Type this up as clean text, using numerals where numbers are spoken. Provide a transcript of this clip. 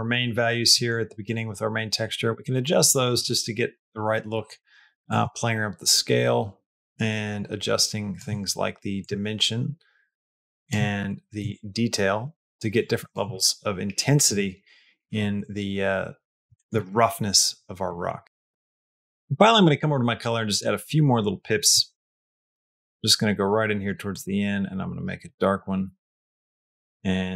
our main values here at the beginning with our main texture. We can adjust those just to get the right look, playing around with the scale and adjusting things like the dimension and the detail to get different levels of intensity in the roughness of our rock. And finally, I'm going to come over to my color and just add a few more little pips. I'm just going to go right in here towards the end, and I'm going to make a dark one and